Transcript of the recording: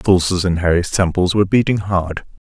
Pulses in Harry's temples were beating hard.